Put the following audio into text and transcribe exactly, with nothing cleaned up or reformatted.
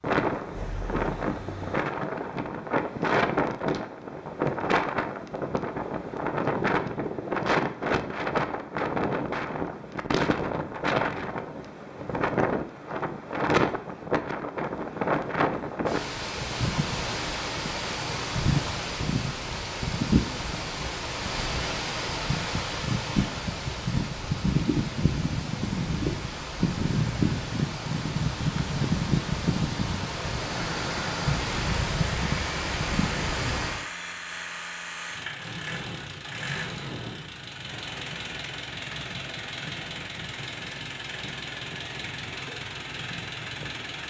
(no speech)